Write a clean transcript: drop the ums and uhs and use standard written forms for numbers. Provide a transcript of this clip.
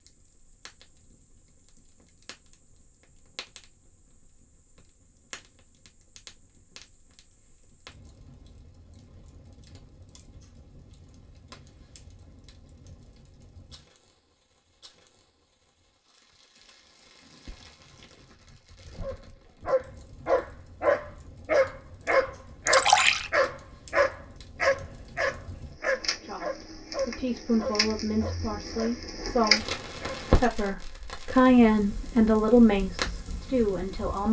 Teaspoonful of minced parsley, salt, pepper, cayenne, and a little mace. Stew until all